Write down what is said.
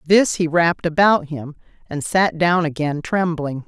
This he wrapped about him, and sat down again trembling.